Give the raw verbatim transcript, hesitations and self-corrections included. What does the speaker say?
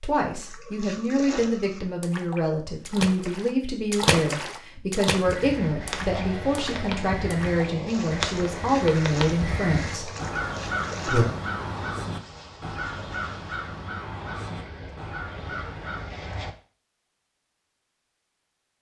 Twice, you have nearly been the victim of a near relative whom you believe to be your heir, because you are ignorant that before she contracted a marriage in England, she was already married in France. Yeah.